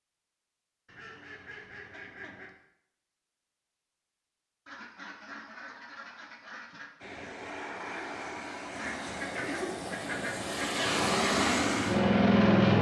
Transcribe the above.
(no speech)